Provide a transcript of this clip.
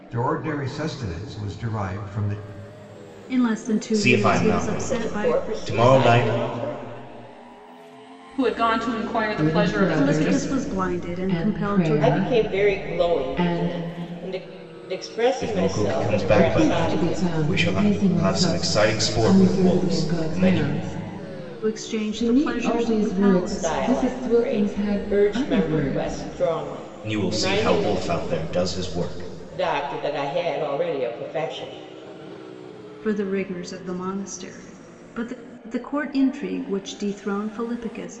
Their ordinary sustenance was derived from the... In less than 2 years, he was upset by... Tomorrow night... Who had gone to inquire the pleasure of Callistus was blinded and compelled to... I became very glowing and expressing myself. If comes back by night, we shall have some exciting sport with wolves, and then to exchange the pleasures of the palace. Mrs. Wilkins had urged my request strongly. And you will see how Wolf out there does his work. Doctor that I had already a perfection. For the rigors of the monastery. But the court intrigue which dethroned Philippicus